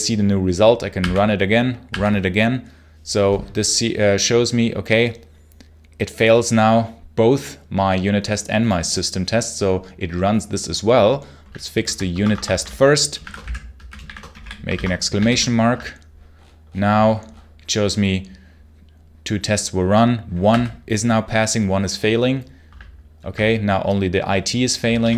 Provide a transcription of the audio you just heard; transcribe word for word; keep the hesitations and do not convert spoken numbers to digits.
see the new result. I can run it again, run it again. So this uh, shows me, okay, it fails now both my unit test and my system test. So it runs this as well. Let's fix the unit test first. Make an exclamation mark. Now it shows me two tests were run. One is now passing, one is failing. Okay, now only the I T is failing.